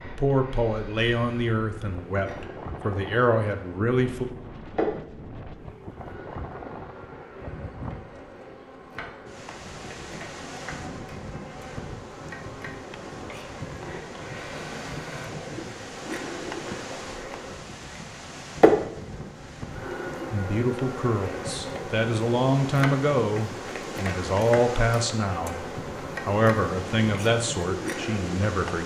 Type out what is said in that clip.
Poor poet lay on the earth and wept, for the arrow had really beautiful curls. That is a long time ago, and it is all past now. However, a thing of that sort she never forgets.